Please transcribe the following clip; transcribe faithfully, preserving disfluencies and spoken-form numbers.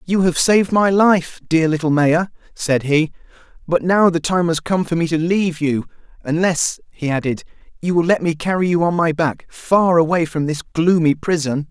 "You have saved my life, dear little Mayor," said he, "but now the time has come for me to leave you, unless," he added, "you will let me carry you on my back far away from this gloomy prison."